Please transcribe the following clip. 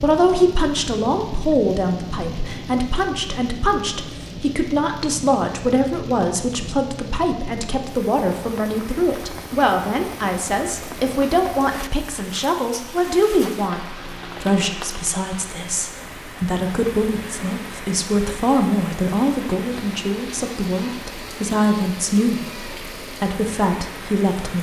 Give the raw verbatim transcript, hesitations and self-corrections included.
But although he punched a long hole down the pipe, and punched and punched, he could not dislodge whatever it was which plugged the pipe and kept the water from running through it. Well then, I says, if we don't want picks and shovels, what do we want? Treasures besides this, and that a good woman's love is worth far more than all the gold and jewels of the world. His eyelids knew, and with that he left me.